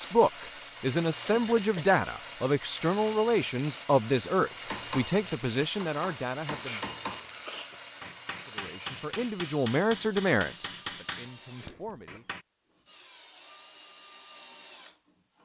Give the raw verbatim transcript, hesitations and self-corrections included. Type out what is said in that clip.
This book is an assemblage of data of external relations of this Earth. We take the position that our data have been consideration for individual merits or demerits, but in conformity